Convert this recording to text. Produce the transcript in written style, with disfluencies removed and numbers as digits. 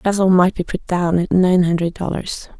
That's all might be put down at $900.